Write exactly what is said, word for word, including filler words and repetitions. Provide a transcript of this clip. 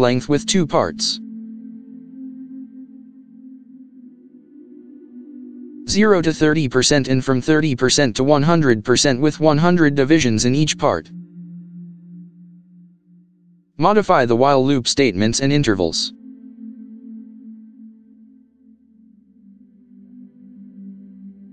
Length with two parts. zero to thirty percent and from thirty percent to one hundred percent with one hundred divisions in each part. Modify the while loop statements and intervals.